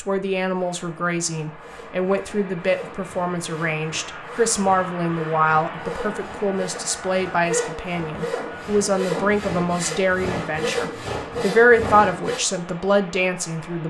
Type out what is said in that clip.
where the animals were grazing and went through the bit of performance arranged, Chris marveling the while at the perfect coolness displayed by his companion, who was on the brink of a most daring adventure, the very thought of which sent the blood dancing through the